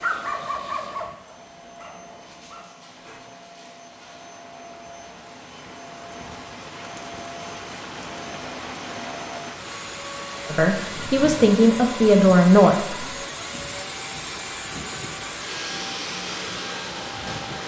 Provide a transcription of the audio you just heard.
He was thinking of Theodore North.